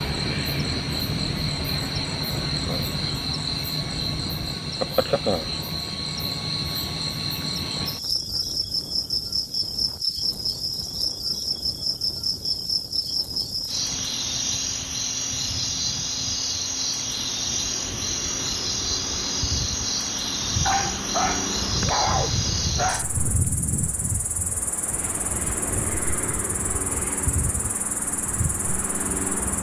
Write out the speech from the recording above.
(no speech)